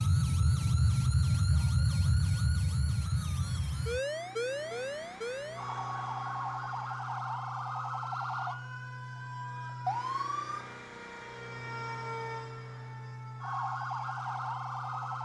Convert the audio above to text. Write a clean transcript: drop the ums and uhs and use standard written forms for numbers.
(no speech)